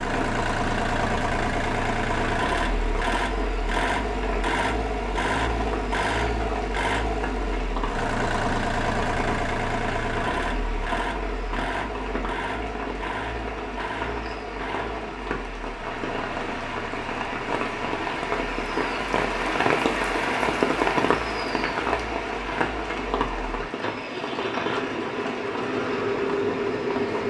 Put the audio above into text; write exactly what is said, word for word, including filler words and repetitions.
(no speech)